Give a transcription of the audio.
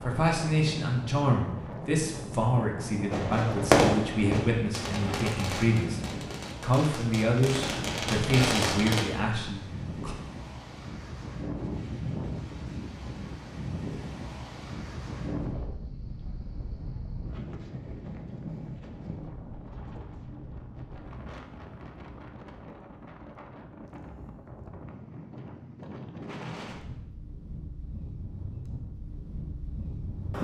For fascination and charm, this far exceeded the banquets which we had witnessed in the taking previously. Colt and the others, their faces weirdly ashen,